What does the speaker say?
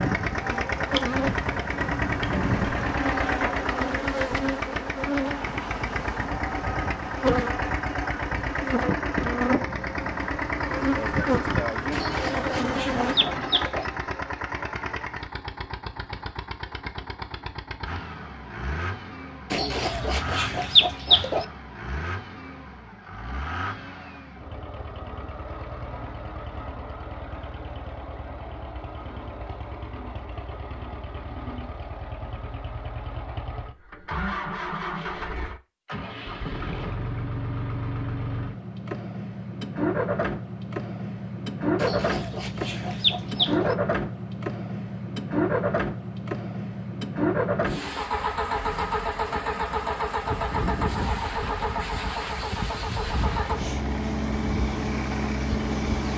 (no speech)